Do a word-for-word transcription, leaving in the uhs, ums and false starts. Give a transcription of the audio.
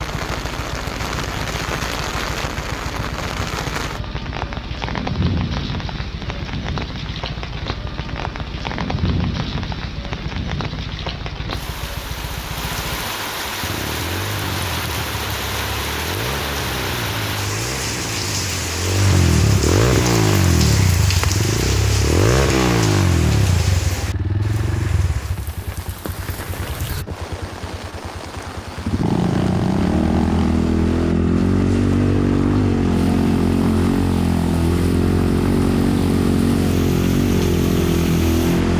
(no speech)